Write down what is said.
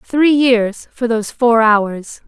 3 years for those 4 hours.